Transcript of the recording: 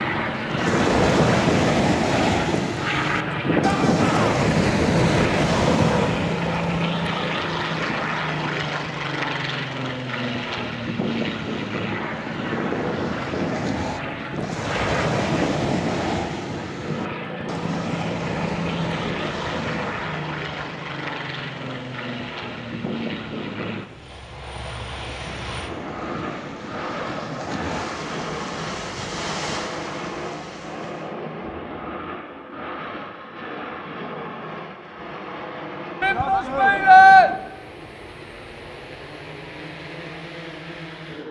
Push, baby!